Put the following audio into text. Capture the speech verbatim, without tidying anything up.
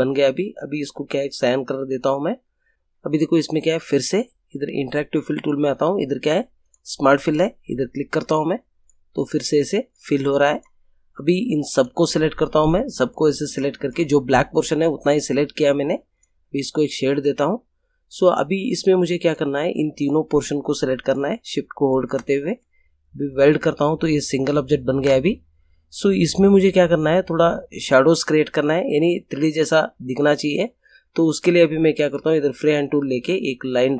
बन गया। अभी अभी इसको क्या है साइन कर देता हूँ मैं। अभी देखो इसमें क्या है, फिर से इधर इंटरेक्टिव फिल टूल में आता हूँ। इधर क्या है स्मार्ट फिल है, इधर क्लिक करता हूँ मैं तो फिर से ऐसे फिल हो रहा है। अभी इन सबको सिलेक्ट करता हूँ मैं, सबको ऐसे सिलेक्ट करके जो ब्लैक पोर्शन है उतना ही सिलेक्ट किया मैंने। अभी इसको एक शेड देता हूँ। सो अभी इसमें मुझे क्या करना है, इन तीनों पोर्शन को सिलेक्ट करना है शिफ्ट को होल्ड करते हुए। अभी वेल्ड करता हूँ तो ये सिंगल ऑब्जेक्ट बन गया अभी। सो इसमें मुझे क्या करना है, थोड़ा शैडोज क्रिएट करना है, यानी थ्री डी जैसा दिखना चाहिए। तो उसके लिए अभी मैं क्या करता हूँ, इधर फ्री हैंड टूल लेके एक लाइन